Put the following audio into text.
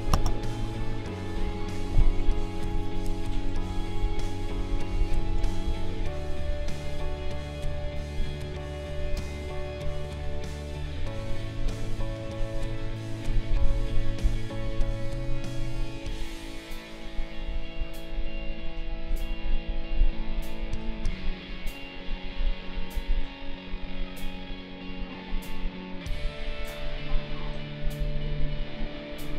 (no speech)